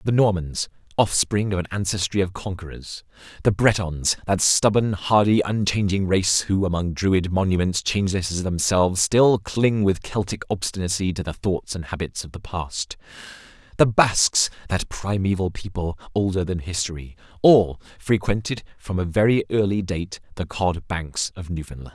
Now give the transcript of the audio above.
The Normans, offspring of an ancestry of conquerors. The Bretons, that stubborn, hardy, unchanging race who, among Druid monuments changeless as themselves, still cling with Celtic obstinacy to the thoughts and habits of the past. The Basques, that primeval people older than history, all frequented from a very early date the cod banks of Newfoundland.